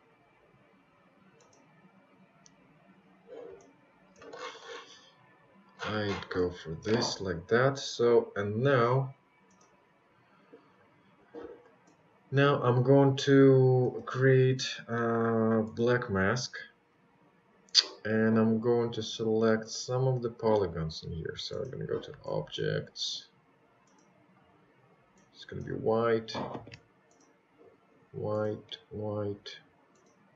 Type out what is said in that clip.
I'd go for this like that. So, and now I'm going to create a black mask, and I'm going to select some of the polygons in here. So I'm going to go to objects. It's going to be white, white, white,